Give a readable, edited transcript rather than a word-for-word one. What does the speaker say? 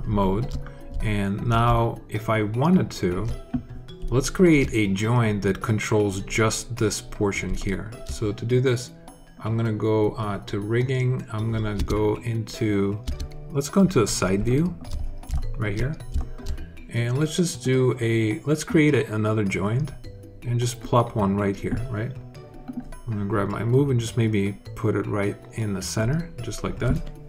mode. And now if I wanted to, let's create a join that controls just this portion here. So to do this, I'm gonna go to rigging. I'm gonna go into, let's go into a side view right here. And let's just do let's create another joint and just plop one right here, right? I'm gonna grab my move and just maybe put it right in the center, just like that.